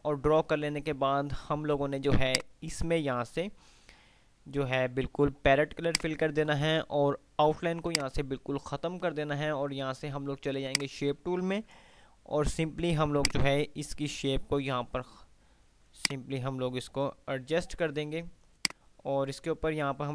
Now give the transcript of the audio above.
और ड्रॉ कर लेने के बाद हम लोगों ने जो है इसमें यहाँ से जो है बिल्कुल पैरेट कलर फिल कर देना है और आउटलाइन को यहाँ से बिल्कुल ख़त्म कर देना है। और यहाँ से हम लोग चले जाएंगे शेप टूल में और सिंपली हम लोग जो है इसकी शेप को यहाँ पर सिंपली हम लोग इसको एडजस्ट कर देंगे और इसके ऊपर यहाँ पर हम